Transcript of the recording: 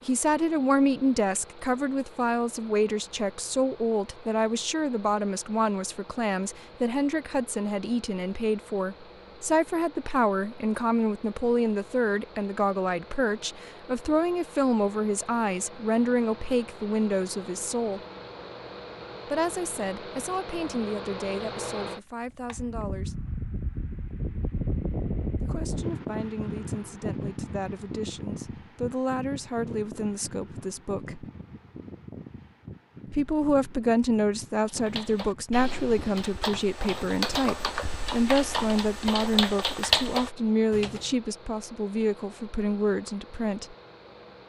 He sat at a worm-eaten desk, covered with files of waiters' checks so old that I was sure the bottomest one was for clams that Hendrik Hudson had eaten and paid for. Cypher had the power, in common with Napoleon III and the goggle-eyed Perch, of throwing a film over his eyes, rendering opaque the windows of his soul. But as I said, I saw a painting the other day that was sold for $5,000. The question of binding leads incidentally to that of editions, though the latter is hardly within the scope of this book. People who have begun to notice the outside of their books naturally come to appreciate paper and type, and thus learn that the modern book is too often merely the cheapest possible vehicle for putting words into print.